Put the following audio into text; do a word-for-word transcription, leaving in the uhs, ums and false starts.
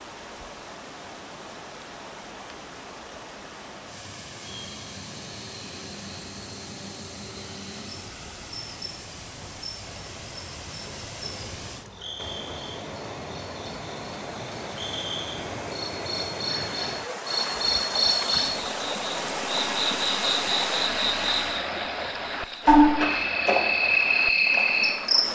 (no speech)